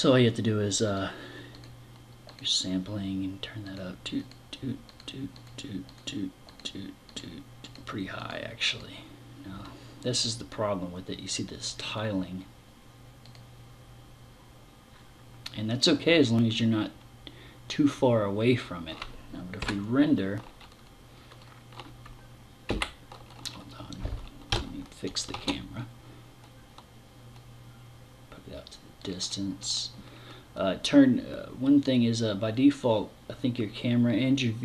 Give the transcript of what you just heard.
So all you have to do is your sampling and turn that up to pretty high actually. Now this is the problem with it. You see this tiling, and that's okay as long as you're not too far away from it. Now, but if we render, hold on, let me fix the camera. Put it out to the distance. One thing is by default, I think your camera and your